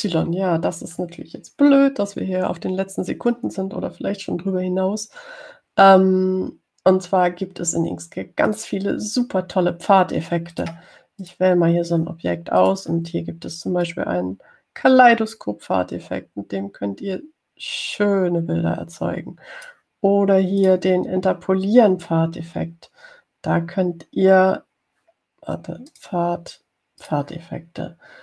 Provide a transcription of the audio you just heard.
Ja, das ist natürlich jetzt blöd, dass wir hier auf den letzten Sekunden sind oder vielleicht schon drüber hinaus. Und zwar gibt es in Inkscape ganz viele super tolle Pfadeffekte. Ich wähle mal hier so ein Objekt aus und hier gibt es zum Beispiel einen Kaleidoskop-Pfadeffekt, mit dem könnt ihr schöne Bilder erzeugen. Oder hier den Interpolieren-Pfadeffekt. Da könnt ihr Pfadeffekte.